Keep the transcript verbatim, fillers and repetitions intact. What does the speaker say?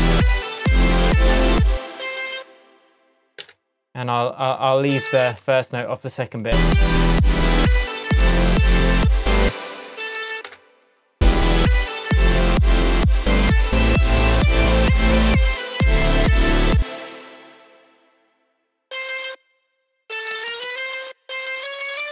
And I'll, I'll, I'll leave the first note off the second bit.